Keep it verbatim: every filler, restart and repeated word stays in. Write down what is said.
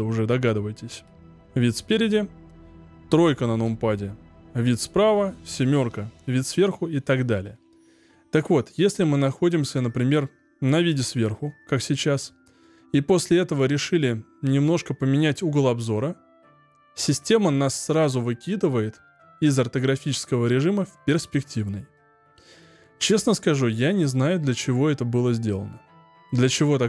уже догадываетесь. Вид спереди, тройка на нумпаде, вид справа, семерка, вид сверху и так далее. Так вот, если мы находимся, например, на виде сверху, как сейчас, и после этого решили немножко поменять угол обзора, система нас сразу выкидывает из ортографического режима в перспективный. Честно скажу, я не знаю, для чего это было сделано. Для чего так